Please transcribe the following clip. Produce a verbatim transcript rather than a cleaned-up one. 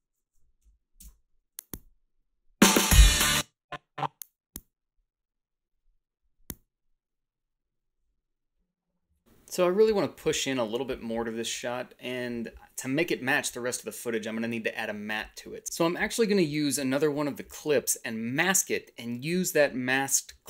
So I really want to push in a little bit more to this shot, and to make it match the rest of the footage, I'm going to need to add a matte to it. So I'm actually going to use another one of the clips and mask it, and use that masked